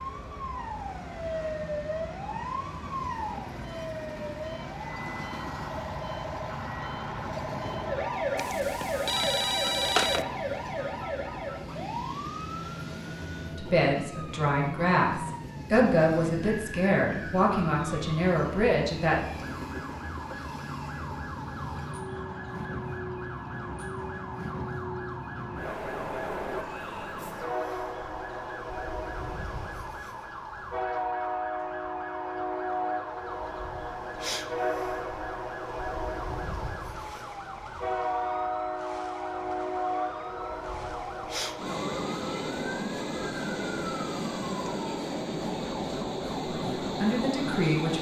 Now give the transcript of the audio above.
Beds of dried grass. Gub-Gub was a bit scared, walking on such a narrow bridge that which